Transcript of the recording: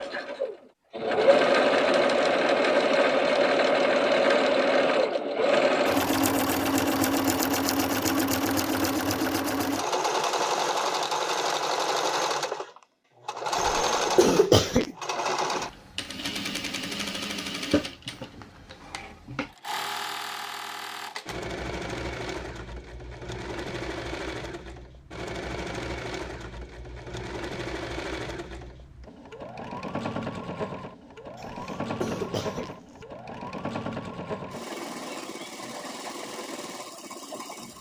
(no speech)